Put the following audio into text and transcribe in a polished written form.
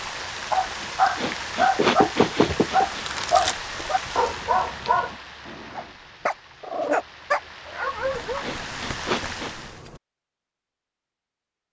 (no speech)